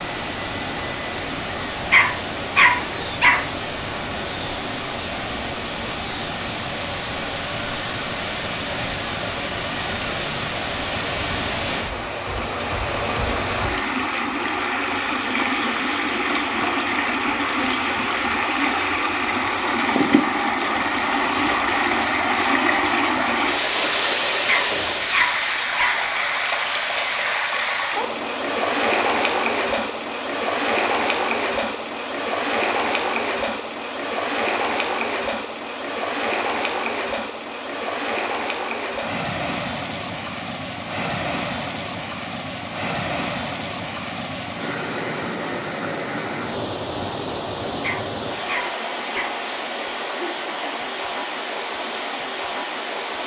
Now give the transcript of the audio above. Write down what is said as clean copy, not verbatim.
(no speech)